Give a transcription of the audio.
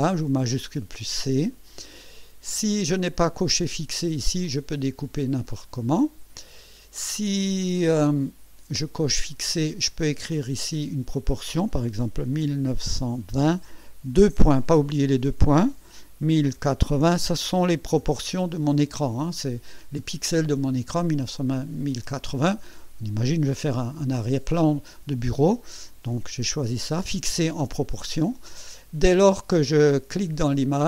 ou majuscule plus C. Si je n'ai pas coché fixé ici, je peux découper n'importe comment. Si je coche fixé, je peux écrire ici une proportion, par exemple 1920, 2 points, pas oublier les 2 points, 1080, ce sont les proportions de mon écran, hein, c'est les pixels de mon écran, 1920, 1080. On imagine, je vais faire un arrière-plan de bureau, donc j'ai choisi ça, fixé en proportion. Dès lors que je clique dans l'image,